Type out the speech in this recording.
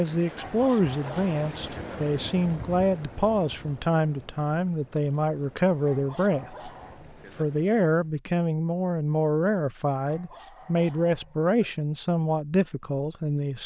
As the explorers advanced, they seemed glad to pause from time to time that they might recover their breath; for the air, becoming more and more rarefied, made respiration somewhat difficult in these